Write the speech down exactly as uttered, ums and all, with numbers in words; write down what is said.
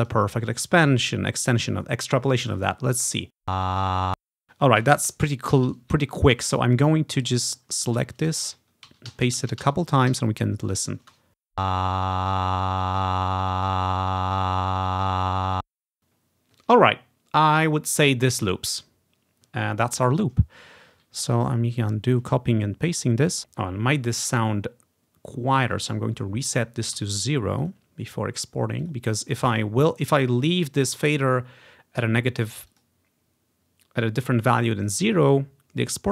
a perfect expansion, extension of extrapolation of that. Let's see. Uh, all right, that's pretty cool, pretty quick. So I'm going to just select this, paste it a couple times, and we can listen. Uh, all right, I would say this loops, and that's our loop. So I'm going to do copying and pasting this. Oh, and might this sound quieter? So I'm going to reset this to zero before exporting, because if I will, if I leave this fader at a negative, at a different value than zero, the export